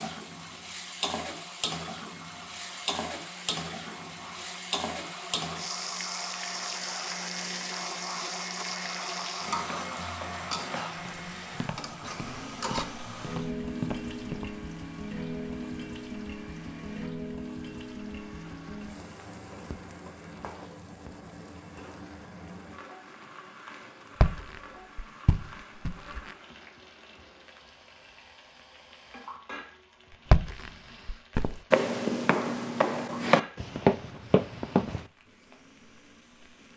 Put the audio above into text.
(no speech)